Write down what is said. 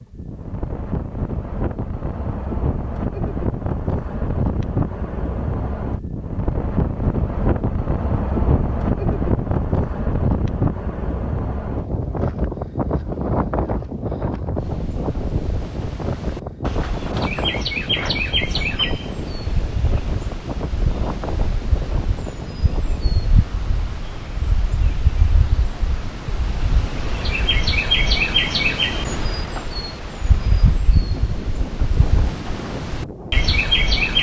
(no speech)